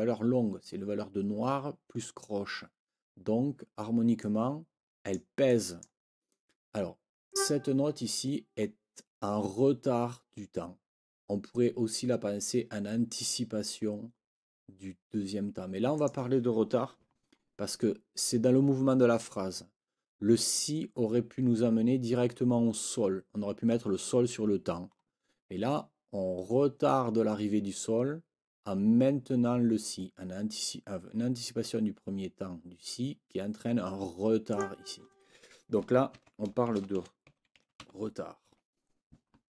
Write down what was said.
valeur longue, c'est la valeur de noir plus croche. Donc, harmoniquement, elle pèse. Alors, cette note ici est en retard du temps. On pourrait aussi la penser en anticipation du deuxième temps. Mais là, on va parler de retard parce que c'est dans le mouvement de la phrase. Le si aurait pu nous amener directement au sol. On aurait pu mettre le sol sur le temps. Et là, on retarde l'arrivée du sol en maintenant le si, en anticipation du premier temps du si qui entraîne un retard ici. Donc là, on parle de retard.